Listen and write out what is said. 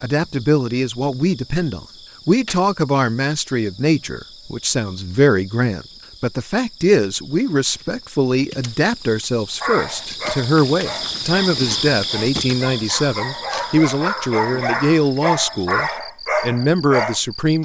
Adaptability is what we depend on. We talk of our mastery of nature, which sounds very grand, but the fact is we respectfully adapt ourselves first to her ways. At the time of his death in 1897, he was a lecturer in the Yale Law School and member of the Supreme